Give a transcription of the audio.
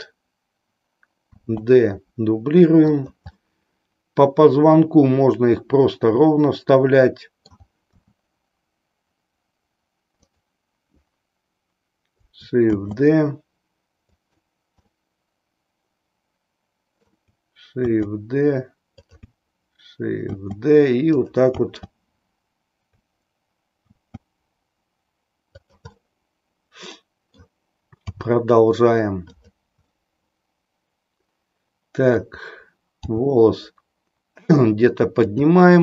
D дублируем. По позвонку можно их просто ровно вставлять. Shift D. Shift D. Shift D. И вот так вот продолжаем. Так, волос где-то поднимаем.